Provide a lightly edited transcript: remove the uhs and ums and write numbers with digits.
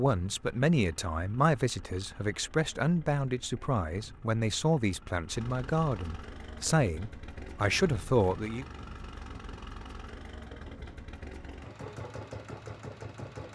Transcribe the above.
Once, but many a time, my visitors have expressed unbounded surprise when they saw these plants in my garden, saying, "I should have thought that you..."